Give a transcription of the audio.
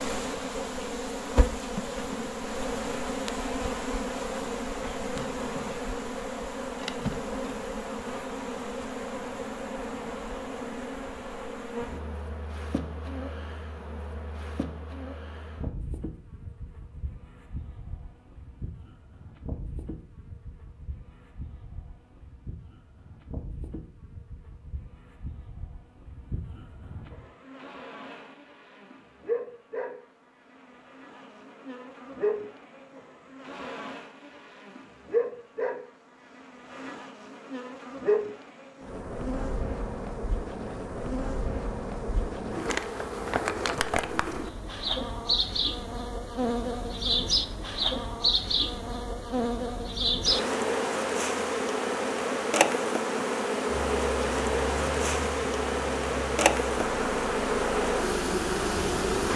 (no speech)